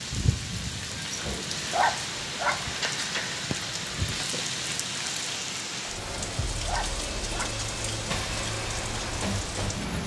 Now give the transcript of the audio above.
(no speech)